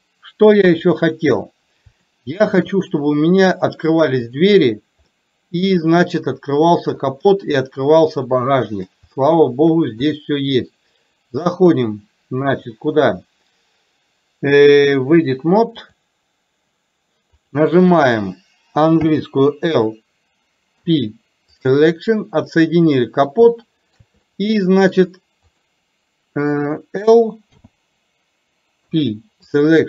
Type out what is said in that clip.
Что я еще хотел? Я хочу, чтобы у меня открывались двери и, значит, открывался капот и открывался багажник. Слава богу, здесь все есть. Заходим, значит, куда? Выйдет мод. Нажимаем английскую LP Selection. Отсоединили капот. И, значит, LP Selection.